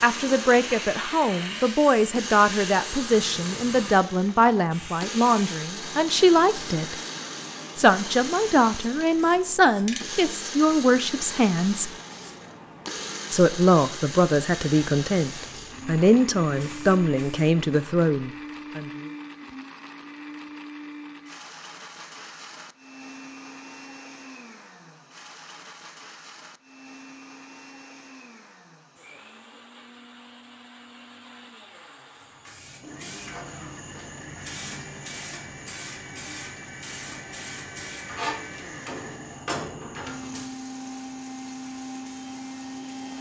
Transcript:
After the break-up at home, the boys had got her that position in the Dublin by Lamplight laundry, and she liked it. "Sancha, my daughter, and my son, kiss your worship's hands." So at last the brothers had to be content, and in time Dummling came to the throne.